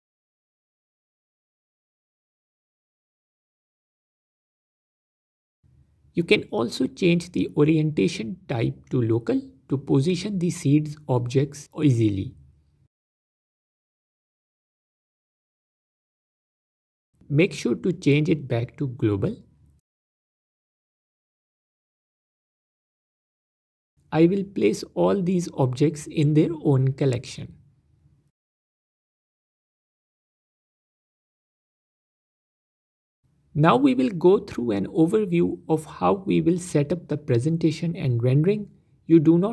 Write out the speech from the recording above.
You can also change the orientation type to local to position the seeds objects easily. Make sure to change it back to global. I will place all these objects in their own collection. Now we will go through an overview of how we will set up the presentation and rendering. You do not